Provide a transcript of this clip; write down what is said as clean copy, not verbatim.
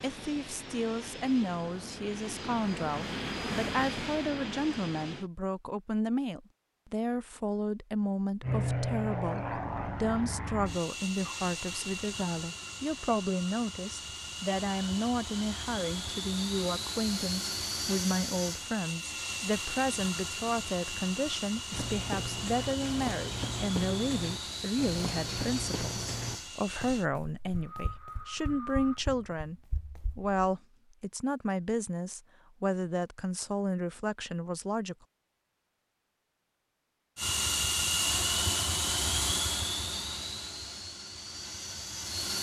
A thief steals and knows he is a scoundrel, but I've heard of a gentleman who broke open the mail. There followed a moment of terrible, dumb struggle in the heart of Svidrigaïlov. You probably noticed that I am not in a hurry to renew acquaintance with my old friends. The present betrothed condition is perhaps better than marriage, and the lady really had principles. Of her own, anyway. Shouldn't bring children. Well, it's not my business whether that consoling reflection was logical.